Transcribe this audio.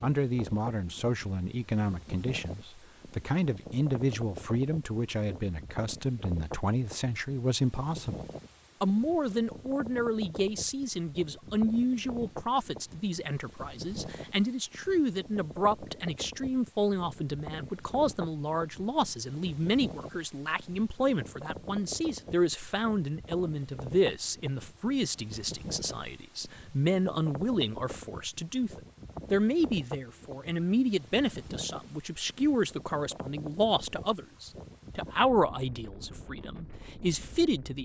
Under these modern social and economic conditions, the kind of individual freedom to which I had been accustomed in the 20th century was impossible. A more than ordinarily gay season gives unusual profits to these enterprises, and it is true that an abrupt and extreme falling off in demand would cause them large losses and leave many workers lacking employment for that one season. There is found an element of this in the freest existing societies. Men unwilling are forced to do things. There may be, therefore, an immediate benefit to some which obscures the corresponding loss to others. To our ideals of freedom is fitted to the